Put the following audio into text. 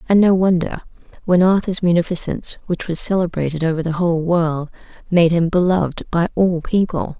And no wonder, when Arthur's munificence, which was celebrated over the whole world, made him beloved by all people.